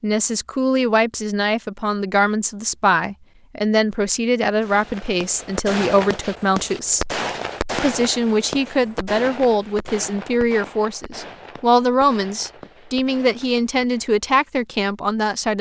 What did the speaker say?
Nessus coolly wiped his knife upon the garments of the spy, and then proceeded at a rapid pace until he overtook Malchus, a position which he could the better hold with his inferior forces, while the Romans, deeming that he intended to attack their camp on that side